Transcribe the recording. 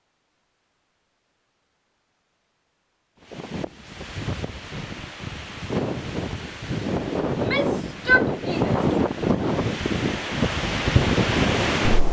Mr. Penis!